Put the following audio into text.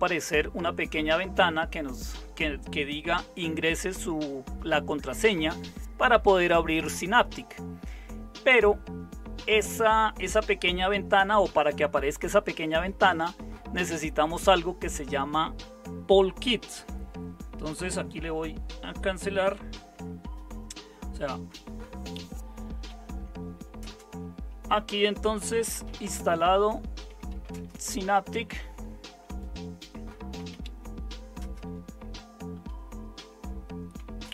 aparecer una pequeña ventana que diga ingrese la contraseña para poder abrir Synaptic. Pero esa pequeña ventana, o para que aparezca esa pequeña ventana, necesitamos algo que se llama Toolkit. Entonces aquí le voy a cancelar, o sea, aquí entonces instalado Synaptic.